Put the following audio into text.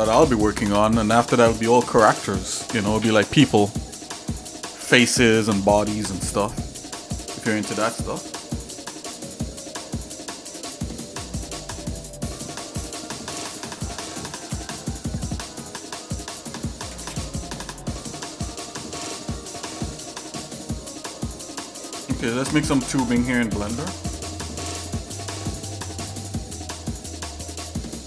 that I'll be working on, and after that it'll be all characters. You know, it'll be like people, faces and bodies and stuff, if you're into that stuff. Okay, let's make some tubing here in Blender.